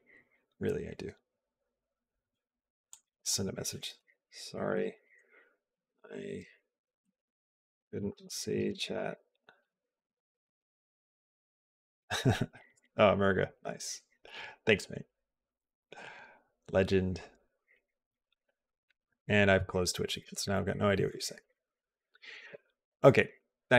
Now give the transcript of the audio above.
Really, I do. Send a message. Sorry, I couldn't see chat. Oh, Murga, nice. Thanks, mate. Legend. And I've closed Twitch again, so now I've got no idea what you're saying. Okay.